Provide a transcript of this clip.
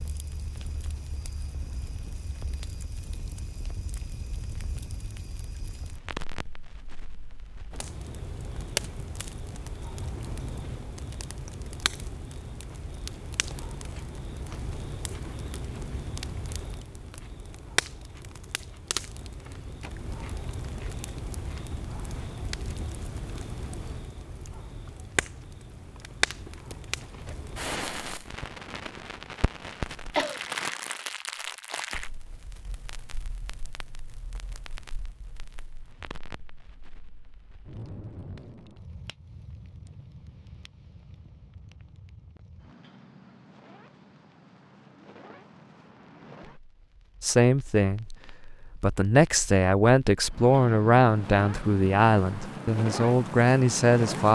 Same thing, but the next day I went exploring around down through the island, and his old granny said his father